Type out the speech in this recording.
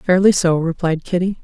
"Fairly so," replied Kitty.